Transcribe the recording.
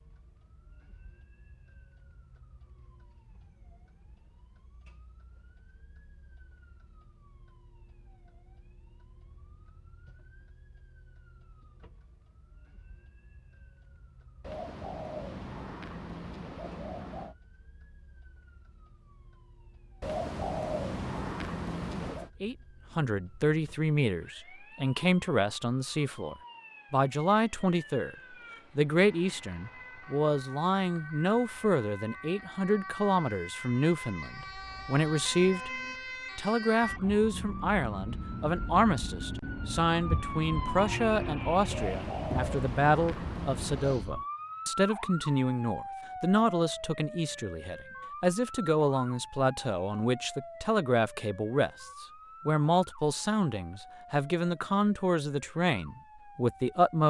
833 meters, and came to rest on the seafloor. By July 23rd, the Great Eastern was lying no further than 800 kilometers from Newfoundland when it received telegraphed news from Ireland of an armistice signed between Prussia and Austria after the Battle of Sadova. Instead of continuing north, the Nautilus took an easterly heading, as if to go along this plateau on which the telegraph cable rests, where multiple soundings have given the contours of the terrain with the utmost